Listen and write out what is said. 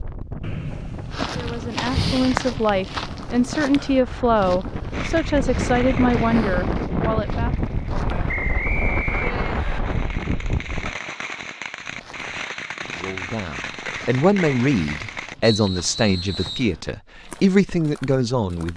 There was an affluence of life and certainty of flow, such as excited my wonder, while it baffled. Down. And one may read, as on the stage of a theatre, everything that goes on with